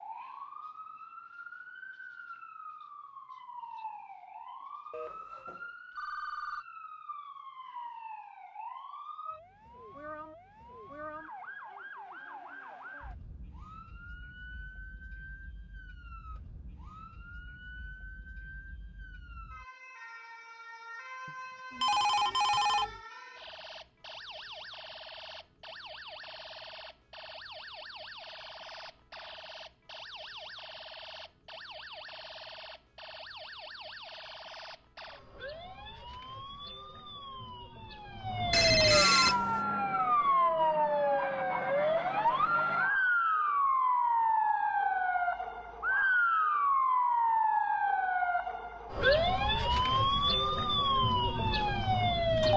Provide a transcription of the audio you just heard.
(no speech)